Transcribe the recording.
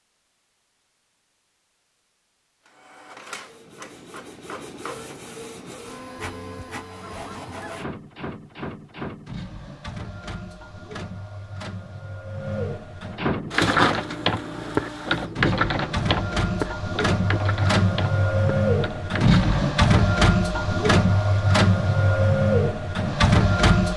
(no speech)